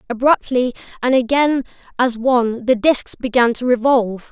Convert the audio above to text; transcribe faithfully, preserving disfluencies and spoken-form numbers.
Abruptly, and again as one, the discs began to revolve.